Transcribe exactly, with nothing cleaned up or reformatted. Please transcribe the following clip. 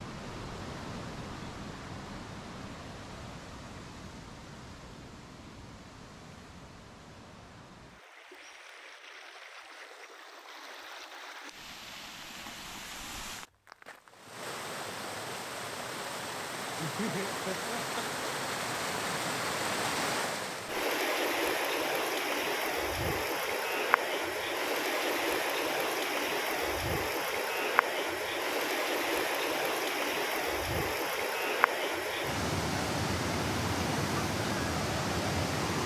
(no speech)